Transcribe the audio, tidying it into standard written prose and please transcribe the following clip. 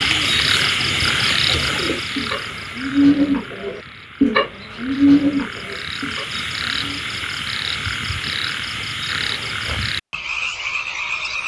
(no speech)